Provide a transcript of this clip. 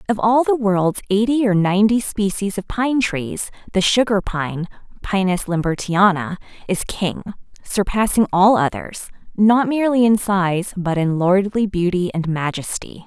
Of all the world's 80 or 90 species of pine trees, the sugar pine, Pinus lambertiana, is king, surpassing all others, not merely in size, but in lordly beauty and majesty.